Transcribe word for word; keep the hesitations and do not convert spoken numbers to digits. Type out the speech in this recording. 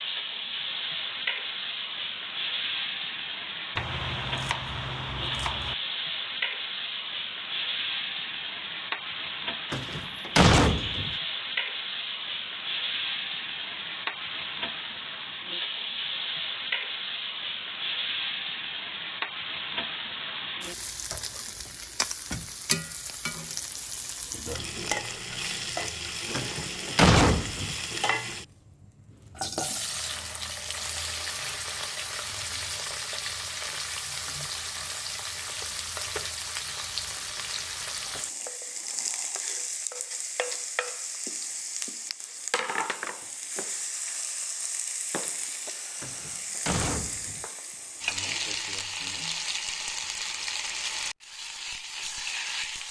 (no speech)